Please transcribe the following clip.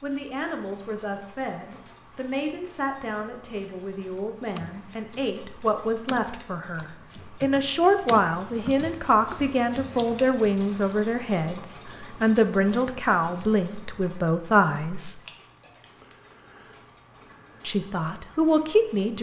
When the animals were thus fed, the maiden sat down at table with the old man and ate what was left for her. In a short while, the hen and cock began to fold their wings over their heads, and the brindled cow blinked with both eyes. She thought, "Who will keep me